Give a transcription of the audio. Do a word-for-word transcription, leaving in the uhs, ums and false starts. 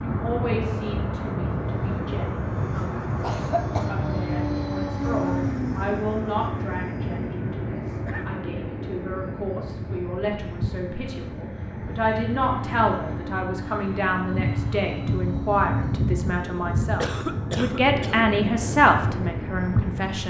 always seem to me to be Jen. I will not drag Jen into this. I gave it to her, of course, for your letter was so pitiable, but I did not tell her that I was coming down the next day to inquire into this matter myself. You'd get Annie herself to make her own confession.